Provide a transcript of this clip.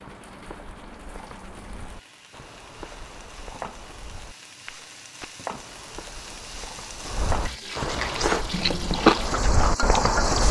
(no speech)